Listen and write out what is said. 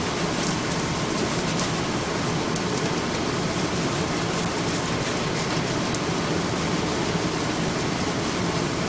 (no speech)